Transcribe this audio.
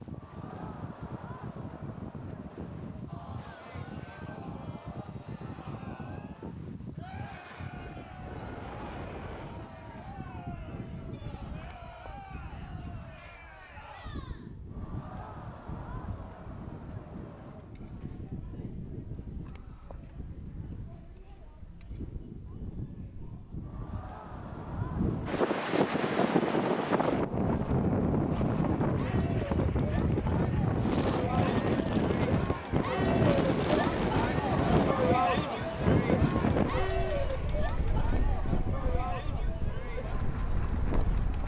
(no speech)